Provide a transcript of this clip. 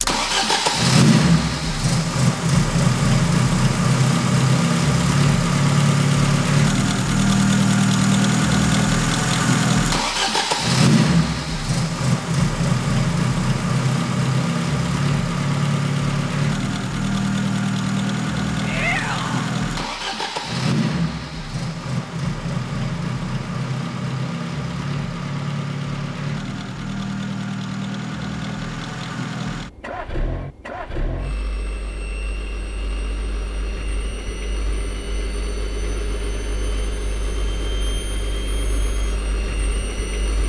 (no speech)